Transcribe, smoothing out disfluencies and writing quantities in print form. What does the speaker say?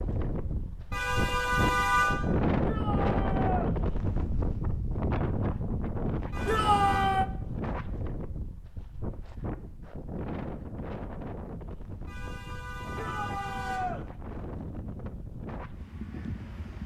(no speech)